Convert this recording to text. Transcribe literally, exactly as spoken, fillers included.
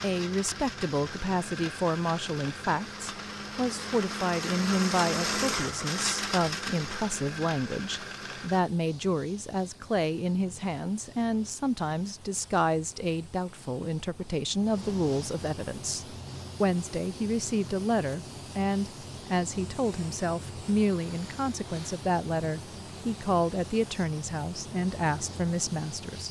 A respectable capacity for marshalling facts was fortified in him by a copiousness of impressive language that made juries as clay in his hands and sometimes disguised a doubtful interpretation of the rules of evidence. Wednesday he received a letter, and, as he told himself, merely in consequence of that letter, he called at the attorney's house and asked for Miss Masters.